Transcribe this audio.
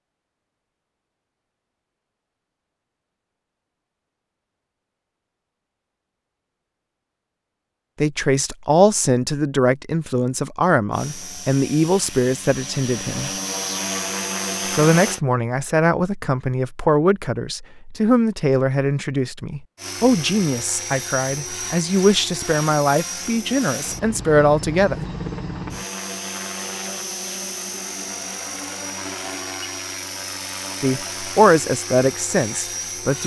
They traced all sin to the direct influence of Ahriman and the evil spirits that attended him. So the next morning I set out with a company of poor woodcutters, to whom the tailor had introduced me. "O genius," I cried, "as you wish to spare my life, be generous and spare it altogether." The or is aesthetic sense, but